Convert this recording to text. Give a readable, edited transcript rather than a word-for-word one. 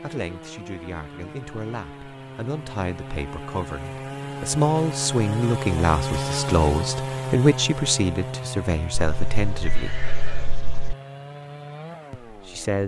At length she drew the article into her lap and untied the paper covering. A small swing looking glass was disclosed, in which she proceeded to survey herself attentively. She said,